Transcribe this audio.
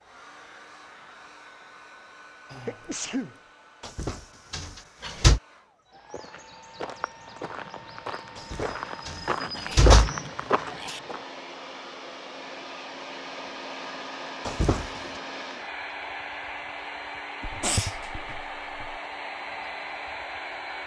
(no speech)